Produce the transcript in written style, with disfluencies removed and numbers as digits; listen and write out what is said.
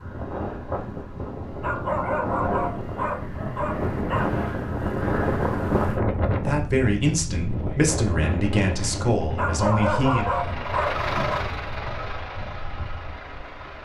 That very instant, Mr. Wren began to scold as only he